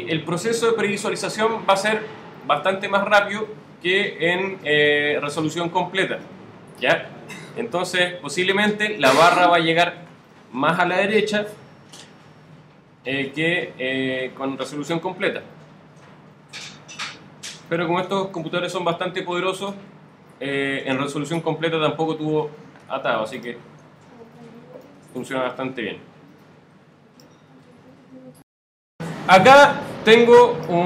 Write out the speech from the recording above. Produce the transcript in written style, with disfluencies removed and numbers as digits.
El proceso de previsualización va a ser bastante más rápido que en resolución completa, ¿ya? Entonces posiblemente la barra va a llegar más a la derecha que con resolución completa. Pero como estos computadores son bastante poderosos, en resolución completa tampoco tuvo atado, así que funciona bastante bien. Acá tengo un